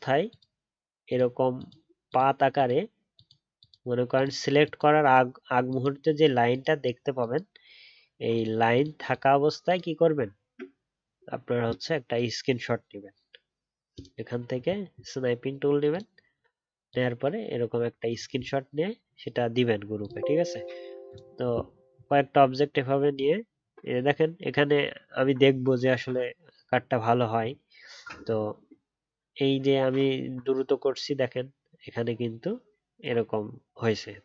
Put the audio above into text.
অবস্থায় এরকম পাত আকারে মনে করেন সিলেক্ট করার আগ মুহূর্তে যে লাইনটা দেখতে পাবেন, এই লাইন থাকা অবস্থায় কি করবেন, আপনারা হচ্ছে একটা স্ক্রিনশট নেবেন, এখান থেকে স্নাইপিং টুল নেবেন, নেওয়ার পরে এরকম একটা স্ক্রিনশট নিয়ে সেটা দিবেন গ্রুপে, ঠিক আছে। তো কয়েকটা অবজেক্ট এভাবে নিয়ে দেখেন এখানে আমি দেখবো যে আসলে কার্ডটা ভালো হয়। তো এই যে আমি দ্রুত করছি দেখেন এখানে কিন্তু এরকম হয়েছে।